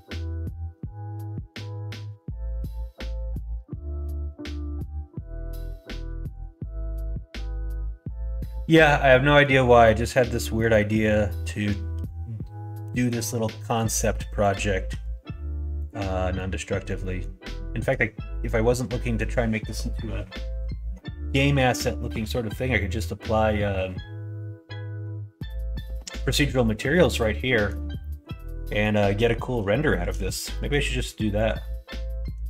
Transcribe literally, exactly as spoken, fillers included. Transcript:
Yeah, I have no idea why. I just had this weird idea to do this little concept project uh, non-destructively. In fact, I, if I wasn't looking to try and make this into a game asset looking sort of thing, I could just apply uh, procedural materials right here and uh, get a cool render out of this. Maybe I should just do that.